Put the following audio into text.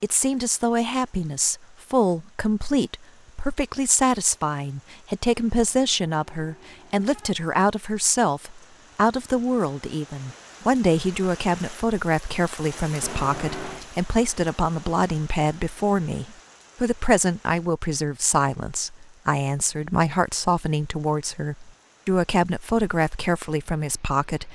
It seemed as though a happiness, full, complete, perfectly satisfying, had taken possession of her and lifted her out of herself, out of the world even. One day he drew a cabinet photograph carefully from his pocket and placed it upon the blotting pad before me. "For the present I will preserve silence," I answered, my heart softening towards her. Drew a cabinet photograph carefully from his pocket